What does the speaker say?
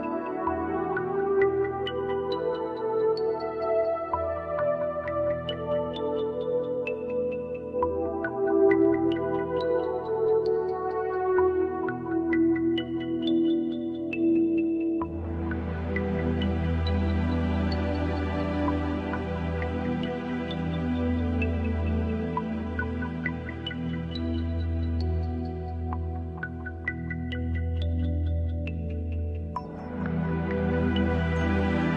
(no speech)